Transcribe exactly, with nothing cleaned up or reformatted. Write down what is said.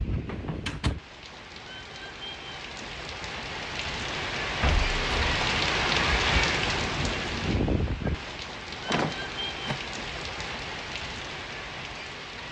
(no speech)